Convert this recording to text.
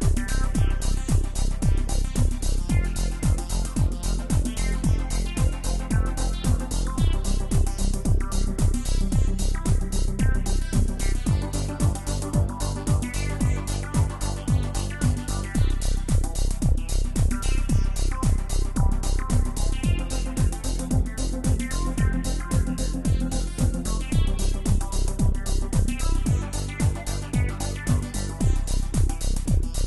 (no speech)